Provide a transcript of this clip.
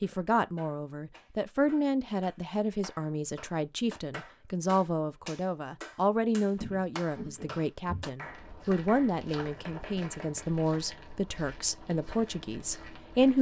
He forgot, moreover, that Ferdinand had at the head of his armies a tried chieftain, Gonzalvo of Cordova, already known throughout Europe as the Great Captain, who had won that name in campaigns against the Moors, the Turks, and the Portuguese, and who